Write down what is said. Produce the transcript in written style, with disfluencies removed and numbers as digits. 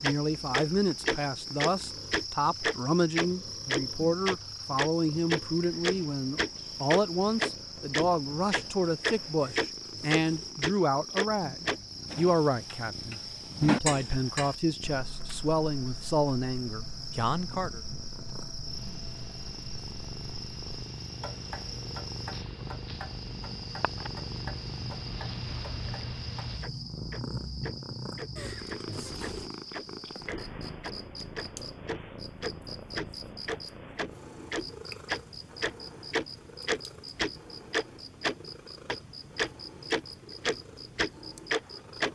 Nearly 5 minutes passed thus, Top rummaging, the reporter following him prudently, when all at once the dog rushed toward a thick bush and drew out a rag. "You are right, Captain," replied Pencroft, his chest swelling with sullen anger. John Carter.